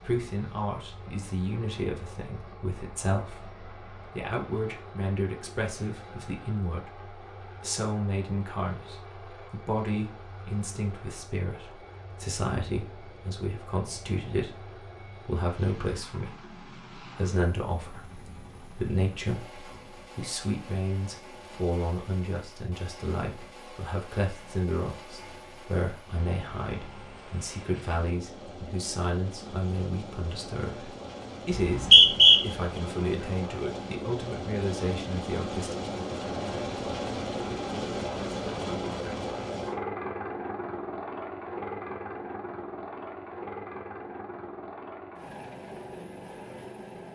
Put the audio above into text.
Truth in art is the unity of a thing with itself, the outward rendered expressive of the inward, the soul made incarnate, the body instinct with spirit. Society, as we have constituted it, will have no place for me, has none to offer, but nature, whose sweet rains fall on unjust and just alike, will have clefts in the rocks, where I may hide, in secret valleys, in whose silence I may weep undisturbed. It is, if I can fully attain to it, the ultimate realization of the artistic.